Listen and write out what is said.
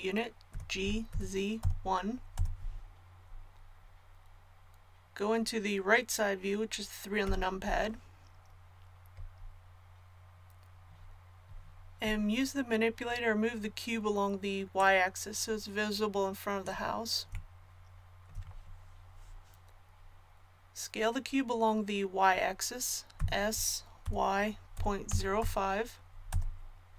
unit GZ1. Go into the right side view, which is 3 on the numpad, and use the manipulator to move the cube along the y-axis so it's visible in front of the house. Scale the cube along the y-axis, S, Y, 0.05.